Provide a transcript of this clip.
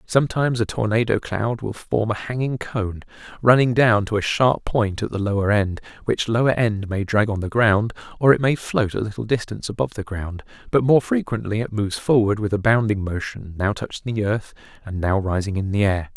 Sometimes a tornado cloud will form a hanging cone, running down to a sharp point at the lower end, which lower end may drag on the ground, or it may float a little distance above the ground, but more frequently it moves forward with a bounding motion, now touching the earth and now rising in the air.